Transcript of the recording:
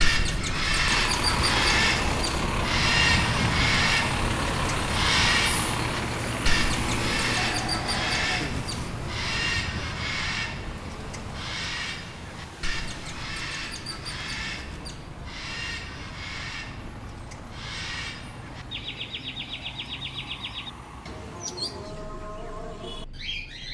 (no speech)